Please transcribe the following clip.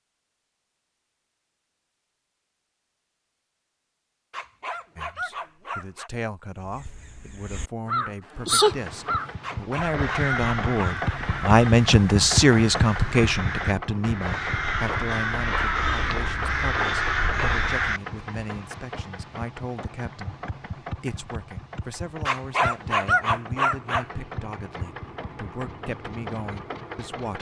With its tail cut off, it would have formed a perfect disc. But when I returned on board, I mentioned this serious complication to Captain Nemo after I monitored the operation's progress, double checking it with many inspections. I told the captain, "It's working." For several hours that day, I wielded my pick doggedly. The work kept me going. This water